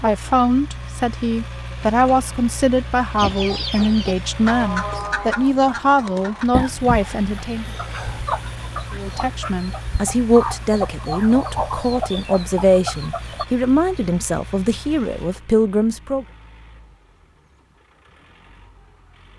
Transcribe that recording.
"I found," said he, "that I was considered by Havel an engaged man, that neither Havel nor his wife entertained attachment." As he walked delicately, not courting observation, he reminded himself of the hero of Pilgrim's Progress.